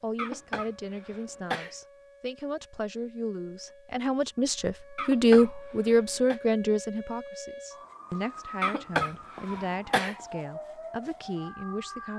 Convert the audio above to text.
Oh, you misguided dinner-giving snobs. Think how much pleasure you lose, and how much mischief you do with your absurd grandeurs and hypocrisies. The next higher tone in the diatonic scale of the key in which the